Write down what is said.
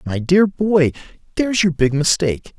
My dear boy, there's your big mistake.